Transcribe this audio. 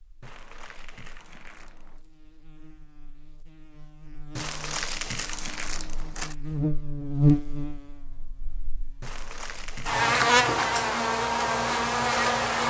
(no speech)